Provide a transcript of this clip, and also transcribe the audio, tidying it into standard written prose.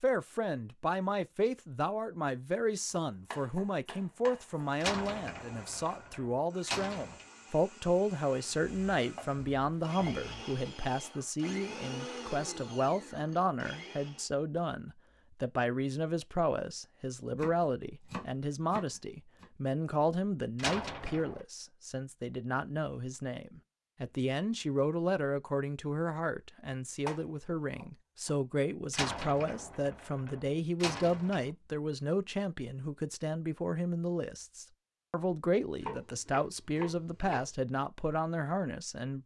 Fair friend, by my faith thou art my very son, for whom I came forth from my own land, and have sought through all this realm. Folk told how a certain knight from beyond the Humber, who had passed the sea in quest of wealth and honor, had so done, that by reason of his prowess, his liberality, and his modesty, men called him the Knight Peerless, since they did not know his name. At the end she wrote a letter according to her heart, and sealed it with her ring. So great was his prowess that from the day he was dubbed knight, there was no champion who could stand before him in the lists. Marveled greatly that the stout spears of the past had not put on their harness and